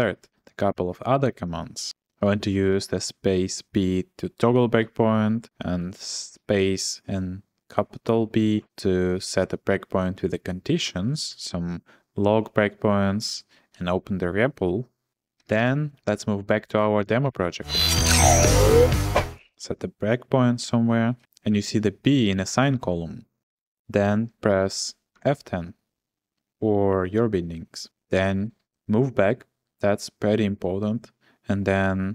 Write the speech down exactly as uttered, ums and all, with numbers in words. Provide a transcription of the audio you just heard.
Third, a couple of other commands. I want to use the space B to toggle breakpoint and space and capital B to set a breakpoint with the conditions, some log breakpoints, and open the R E P L. Then let's move back to our demo project. Set the breakpoint somewhere, and you see the B in a sign column. Then press F ten or your bindings. Then move back, that's pretty important, and then